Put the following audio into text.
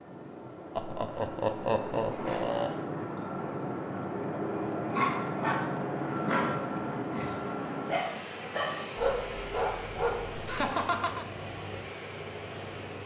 (no speech)